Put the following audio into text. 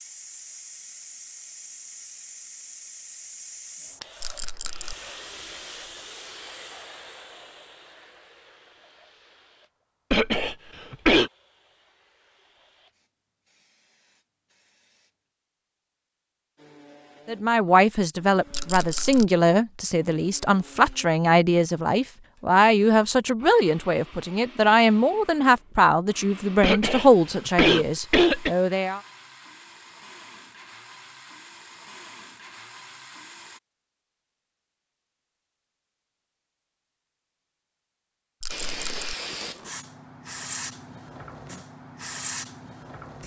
That my wife has developed rather singular, to say the least, unflattering ideas of life, why, you have such a brilliant way of putting it that I am more than half proud that you've the brains to hold such ideas. Oh, they are.